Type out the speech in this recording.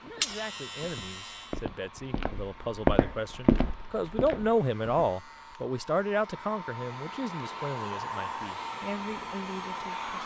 We're not exactly enemies, said Betsy, a little puzzled by the question, because we don't know him at all. But we started out to conquer him, which isn't as friendly as it might be. Henry alluded to